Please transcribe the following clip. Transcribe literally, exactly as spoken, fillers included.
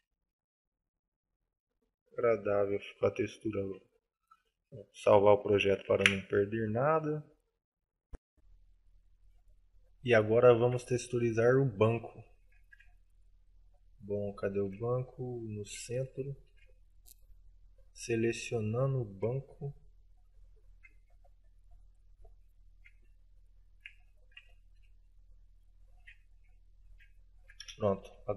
Agradável, ficar a textura. Vou salvar o projeto para não perder nada. E agora vamos texturizar o banco. Bom, cadê o banco? No centro. Selecionando o banco. Pronto.